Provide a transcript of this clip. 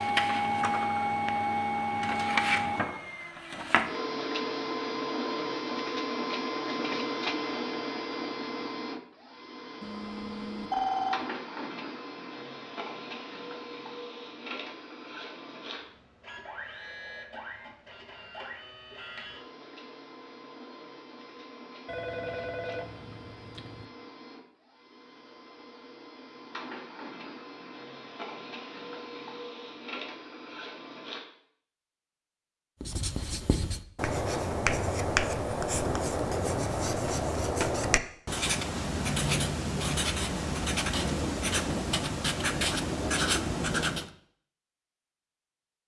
(no speech)